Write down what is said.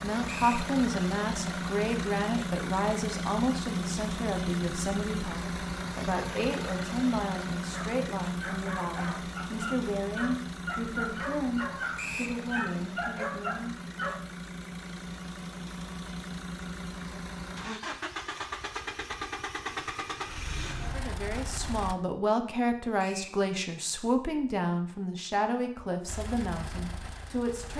Mount Hoffman is a mass of gray granite that rises almost in the center of the Yosemite Park, about 8 or 10 miles in a straight line from the valley. Mr. Waring, you could turn to the woman who would a very small but well-characterized glacier swooping down from the shadowy cliffs of the mountain to its